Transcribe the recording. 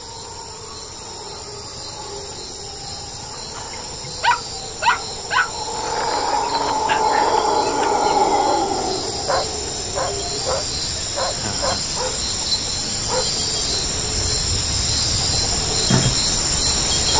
(no speech)